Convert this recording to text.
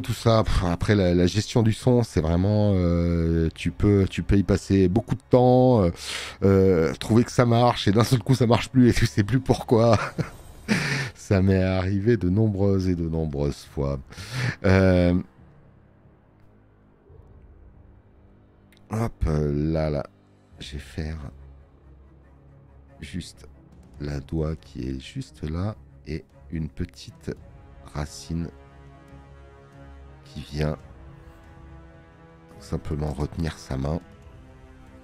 tout ça. Après, la gestion du son, c'est vraiment... tu peux y passer beaucoup de temps, trouver que ça marche, et d'un seul coup, ça marche plus, et tu sais plus pourquoi. Ça m'est arrivé de nombreuses fois. Hop, là. Je vais faire juste la doigt qui est juste là, et une petite racine qui vient tout simplement retenir sa main.